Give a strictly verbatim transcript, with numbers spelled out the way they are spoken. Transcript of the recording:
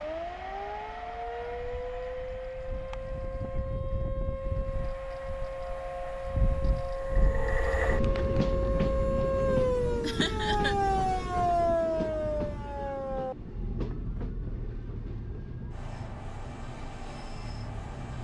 (no speech)